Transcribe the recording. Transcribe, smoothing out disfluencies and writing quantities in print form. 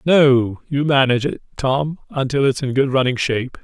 No, you manage it, Tom, until it's in good running shape.